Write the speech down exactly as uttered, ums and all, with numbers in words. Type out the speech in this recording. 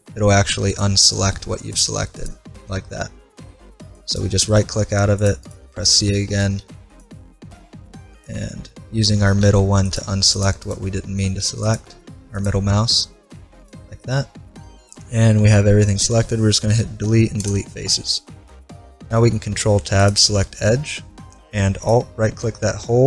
it'll actually unselect what you've selected, like that. So we just right click out of it, press C again, and using our middle one to unselect what we didn't mean to select, our middle mouse, like that. And we have everything selected. We're just going to hit delete and delete faces. Now we can control tab select edge, and alt right click that hole